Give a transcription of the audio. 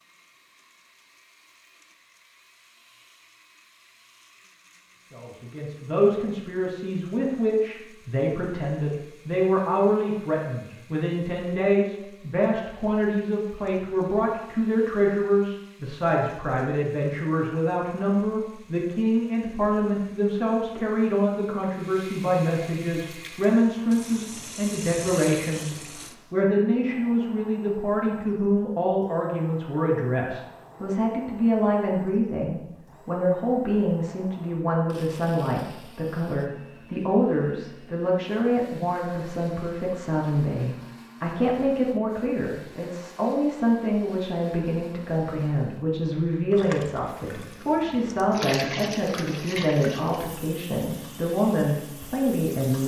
Against those conspiracies with which they pretended. They were hourly threatened. Within 10 days, vast quantities of plate were brought to their treasurers, besides private adventurers without number. The king and parliament themselves carried on the controversy by messages, remonstrances, and declarations, where the nation was really the party to whom all arguments were addressed. It was hectic to be alive and breathing, when their whole being seemed to be one with the sunlight, the color, the odors, the luxuriant warmth of some perfect southern bay. I can't make it more clear. It's only something which I am beginning to comprehend, which is revealing itself to me. For she saw that, except for the few that in altercation, the woman, plainly and